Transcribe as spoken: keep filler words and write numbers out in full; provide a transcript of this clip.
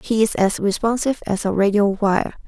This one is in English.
He is as responsive as a radio wire.